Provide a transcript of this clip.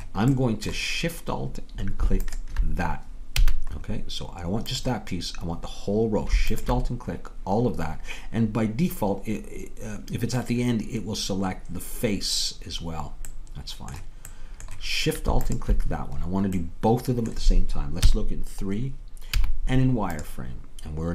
I'm going to Shift-Alt and click that. Okay, so I don't want just that piece, I want the whole row. Shift-Alt and click all of that, and by default, if it's at the end, it will select the face as well. That's fine. Shift-Alt and click that one. I want to do both of them at the same time. Let's look in 3 and in wireframe, and we're